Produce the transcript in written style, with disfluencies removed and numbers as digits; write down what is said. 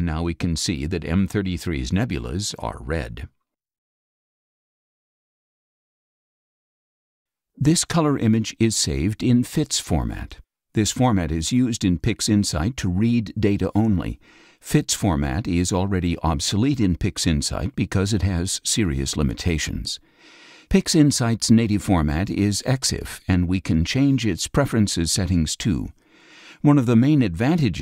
Now we can see that M33's nebulas are red. This color image is saved in FITS format. This format is used in PixInsight to read data only. FITS format is already obsolete in PixInsight because it has serious limitations. PixInsight's native format is EXIF, and we can change its preferences settings too. One of the main advantages